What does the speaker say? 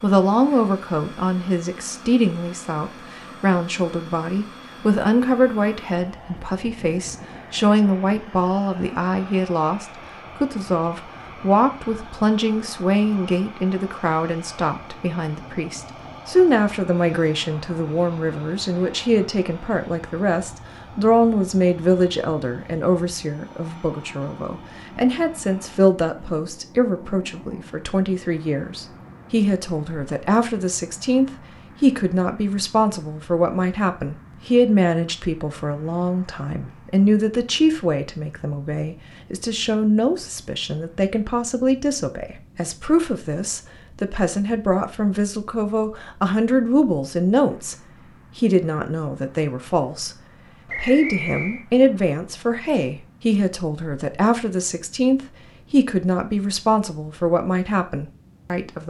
with a long overcoat on his exceedingly stout, round-shouldered body, with uncovered white head and puffy face showing the white ball of the eye he had lost. Kutuzov walked with plunging, swaying gait into the crowd and stopped behind the priest. Soon after the migration to the warm rivers, in which he had taken part like the rest, Dron was made village elder and overseer of Bogucharovo, and had since filled that post irreproachably for 23 years. He had told her that after the 16th he could not be responsible for what might happen. He had managed people for a long time, and knew that the chief way to make them obey is to show no suspicion that they can possibly disobey. As proof of this, the peasant had brought from Vizulkovo 100 rubles in notes. He did not know that they were false, paid to him in advance for hay. He had told her that after the 16th he could not be responsible for what might happen. Right of the